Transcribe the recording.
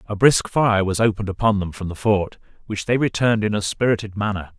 A brisk fire was opened upon them from the fort, which they returned in a spirited manner,